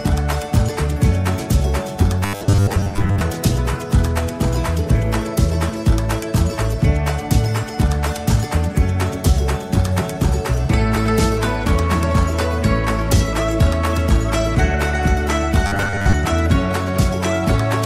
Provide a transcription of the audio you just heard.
(no speech)